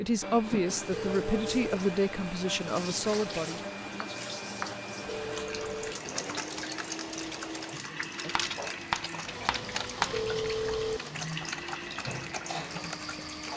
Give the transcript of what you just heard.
it is obvious that the rapidity of the decomposition of a solid body